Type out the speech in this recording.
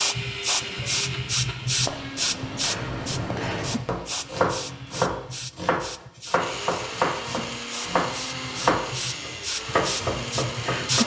(no speech)